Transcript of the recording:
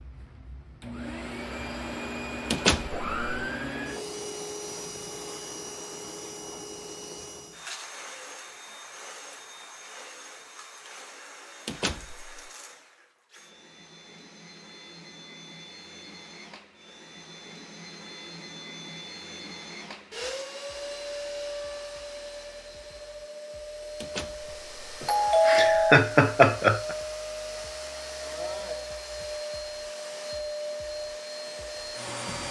(no speech)